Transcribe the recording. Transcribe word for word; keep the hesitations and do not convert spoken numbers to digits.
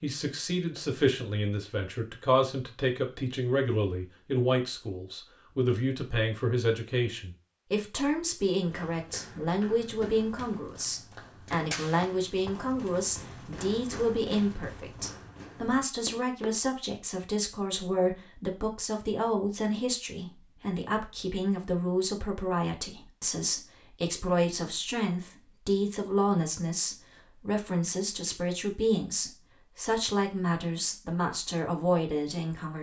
He succeeded sufficiently in this venture to cause him to take up teaching regularly in white schools, with a view to paying for his education. If terms be incorrect, language will be incongruous. And if language be incongruous, deeds will be imperfect. The master's regular subjects of discourse were the books of the odes and history, and the upkeeping of the rules of propriety, exploits of strength, deeds of lawlessness, references to spiritual beings. Such like matters the master avoided in conversation.